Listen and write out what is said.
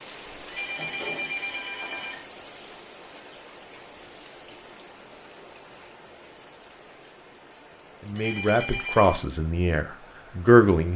and made rapid crosses in the air, gurgling